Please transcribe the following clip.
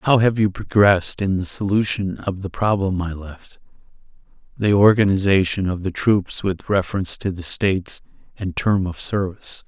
How have you progressed in the solution of the problem I left? The organization of the troops with reference to the states and term of service.